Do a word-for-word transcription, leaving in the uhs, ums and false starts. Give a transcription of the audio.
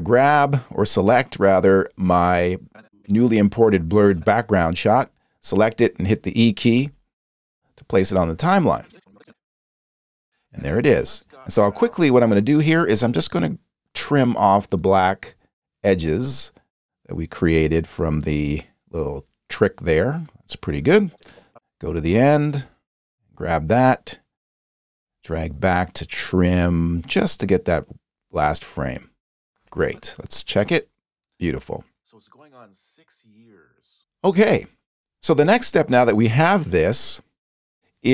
grab or select rather my newly imported blurred background shot, select it and hit the E key to place it on the timeline. And there it is. And so I'll quickly, what I'm going to do here is I'm just going to trim off the black edges that we created from the little trick there. That's pretty good. Go to the end, grab that, drag back to trim just to get that last frame. Great. Let's check it. Beautiful. So it's going on six years. Okay. So the next step now that we have this